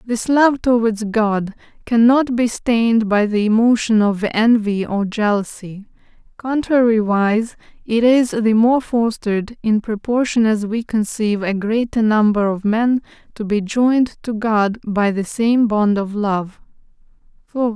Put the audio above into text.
This love towards God cannot be stained by the emotion of envy or jealousy. Contrariwise, it is the more fostered in proportion as we conceive a greater number of men to be joined to God by the same bond of love. 4.